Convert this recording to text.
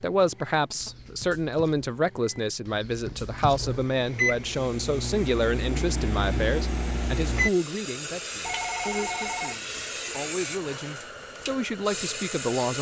There was, perhaps, a certain element of recklessness in my visit to the house of a man who had shown so singular an interest in my affairs, and his cool greeting vexed me. Always religion. So we should like to speak of the laws